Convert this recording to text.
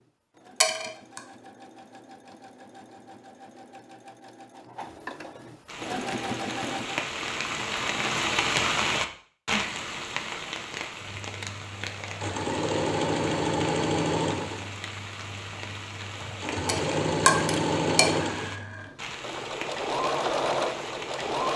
(no speech)